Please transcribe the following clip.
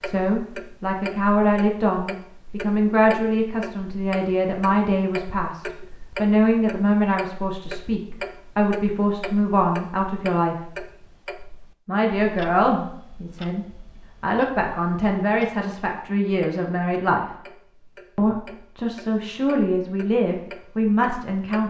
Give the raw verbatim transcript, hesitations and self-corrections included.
So, like a coward, I lived on, becoming gradually accustomed to the idea that my day was past, but knowing that the moment I was forced to speak, I would be forced to move on, out of your life. "My dear girl," he said, "I look back on ten very satisfactory years of married life." "Or just so surely as we live, we must encounter